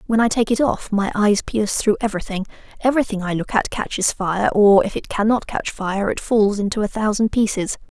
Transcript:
When I take it off, my eyes pierce through everything. Everything I look at catches fire, or if it cannot catch fire, it falls into 1,000 pieces.